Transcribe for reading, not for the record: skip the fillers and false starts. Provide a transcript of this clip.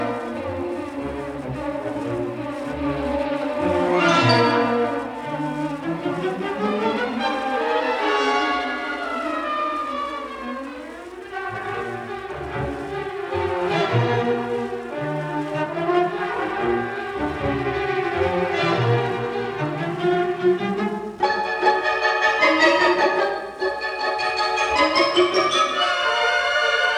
(no speech)